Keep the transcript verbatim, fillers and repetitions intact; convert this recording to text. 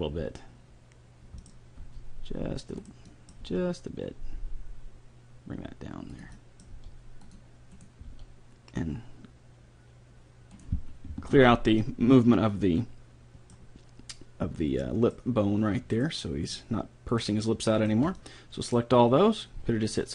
a little bit. Just a, just a bit. Bring that down there. And clear out the movement of the of the uh, lip bone right there, so he's not pursing his lips out anymore. So select all those, put it just hit